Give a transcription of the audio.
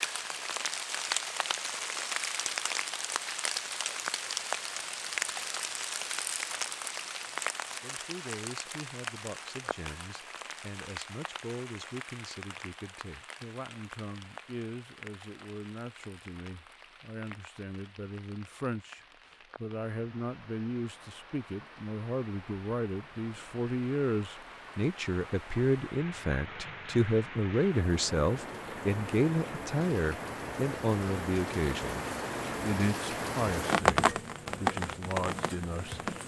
In 3 days we had the box of gems and as much gold as we considered we could take. The Latin tongue is, as it were, natural to me. I understand it better than French, but I have not been used to speak it, nor hardly to write it, these 40 years. Nature appeared, in fact, to have arrayed herself in gala attire in honor of the occasion. In its pious name, which is lodged in us